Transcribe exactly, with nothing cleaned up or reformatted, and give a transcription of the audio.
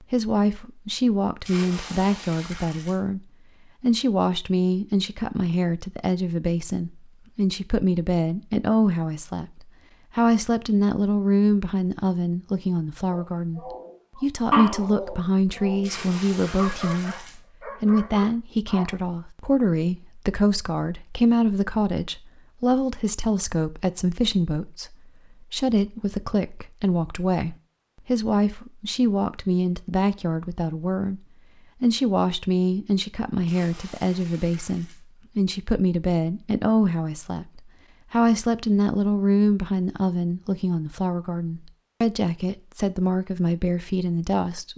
His wife, she walked me into the backyard without a word, and she washed me, and she cut my hair to the edge of a basin, and she put me to bed, and oh, how I slept. How I slept in that little room behind the oven, looking on the flower garden. You taught me to look behind trees when we were both young. And with that, he cantered off. Cordery, the Coast Guard, came out of the cottage, leveled his telescope at some fishing boats, shut it with a click, and walked away. His wife, she walked me into the backyard without a word, and she washed me, and she cut my hair to the edge of a basin, and she put me to bed, and oh, how I slept. How I slept in that little room behind the oven, looking on the flower garden. Red Jacket said the mark of my bare feet in the dust